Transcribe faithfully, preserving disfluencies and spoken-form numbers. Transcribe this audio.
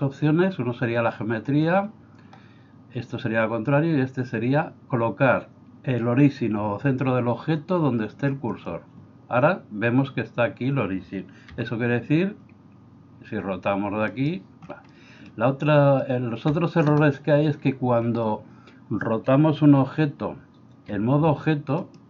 opciones. Uno sería la geometría, esto sería al contrario, y este sería colocar el origen o centro del objeto donde esté el cursor. Ahora vemos que está aquí el origen. Eso quiere decir, si rotamos de aquí, la otra, los otros errores que hay es que cuando rotamos un objeto en modo objeto,